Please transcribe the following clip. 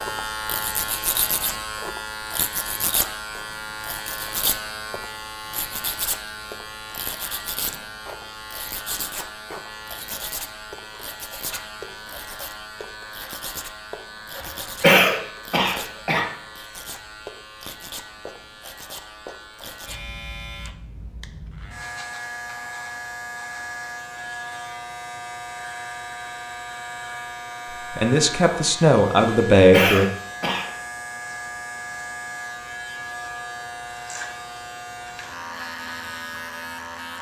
And this kept the snow out of the bay for